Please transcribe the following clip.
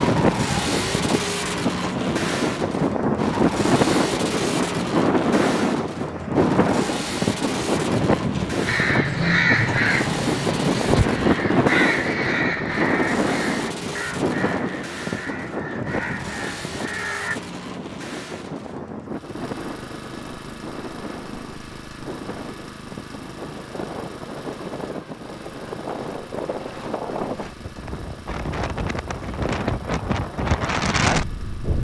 (no speech)